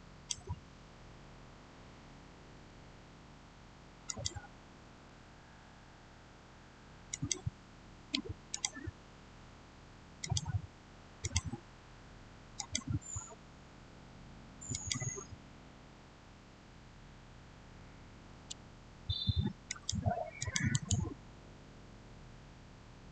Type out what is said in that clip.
(no speech)